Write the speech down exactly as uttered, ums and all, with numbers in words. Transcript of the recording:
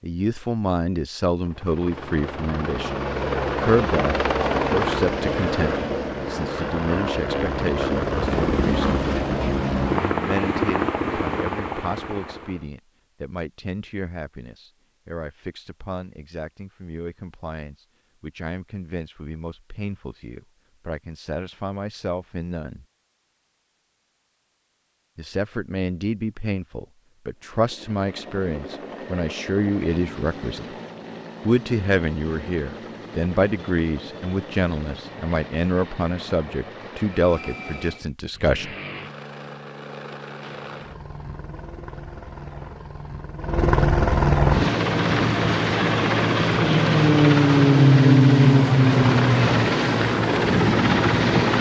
A youthful mind is seldom totally free from ambition. Curb that, the first step to contentment, since to diminish expectations is to increase confusion. Meditate upon every possible expedient that might tend to your happiness, ere I fixed upon exacting from you a compliance which I am convinced would be most painful to you, but I can satisfy myself in none. This effort may indeed be painful, but trust to my experience when I assure you it is requisite. Would to heaven you were here, then by degrees and with gentleness I might enter upon a subject too delicate for distant discussion.